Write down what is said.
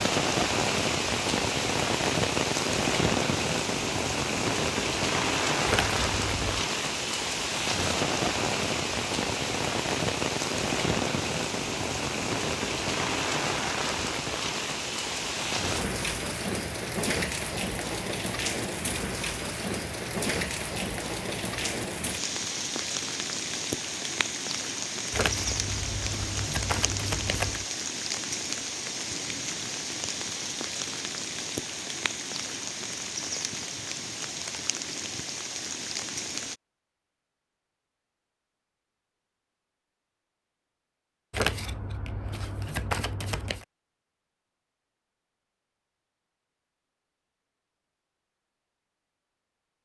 (no speech)